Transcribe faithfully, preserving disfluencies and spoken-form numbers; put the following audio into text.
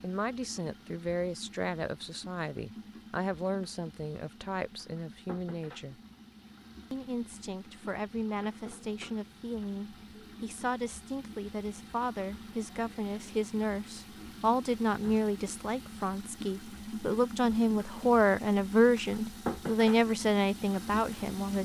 In my descent through various strata of society, I have learned something of types and of human nature. In instinct for every manifestation of feeling, he saw distinctly that his father, his governess, his nurse, all did not merely dislike Vronsky, but looked on him with horror and aversion, though they never said anything about him while his